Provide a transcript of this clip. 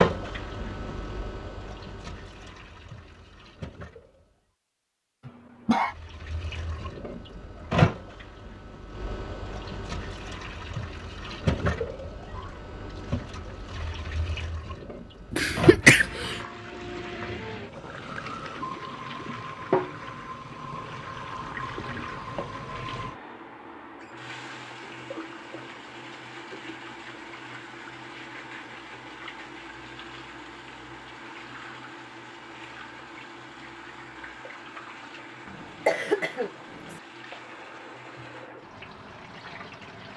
(no speech)